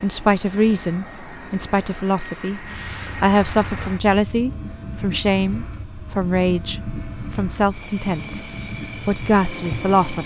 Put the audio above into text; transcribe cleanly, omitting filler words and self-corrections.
In spite of reason, in spite of philosophy, I have suffered from jealousy, from shame, from rage, from self-contempt. What ghastly philosophy!